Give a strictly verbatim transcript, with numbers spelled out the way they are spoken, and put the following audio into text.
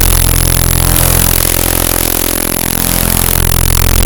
(no speech)